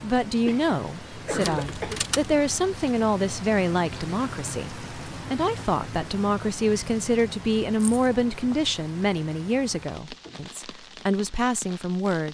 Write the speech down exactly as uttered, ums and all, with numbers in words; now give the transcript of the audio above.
But do you know, said I, that there is something in all this very like democracy? And I thought that democracy was considered to be in a moribund condition many, many years ago, and was passing from word